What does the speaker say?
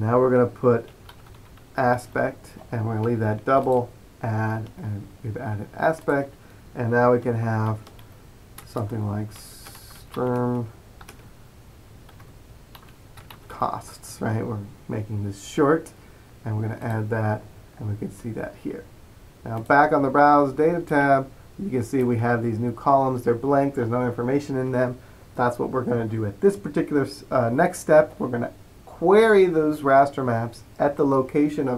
Now we're going to put aspect, and we're going to leave that double, add, and we've added aspect, and now we can have something like Sturm costs, right? We're making this short, and we're going to add that, and we can see that here. Now back on the Browse Data tab, you can see we have these new columns. They're blank. There's no information in them. That's what we're going to do at this particular next step. We're going to query those raster maps at the location of